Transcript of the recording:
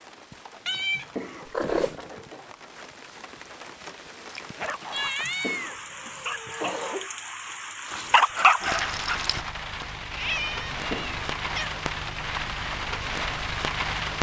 (no speech)